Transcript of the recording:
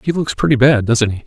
He looks pretty bad, doesn't he?